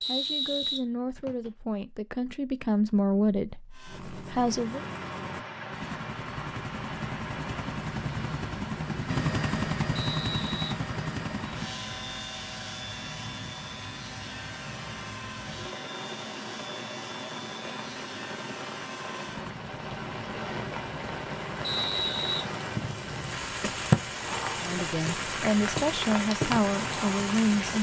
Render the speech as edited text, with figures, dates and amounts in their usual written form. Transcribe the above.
As you go to the northward of the point, the country becomes more wooded. Has a and the special has power over wings and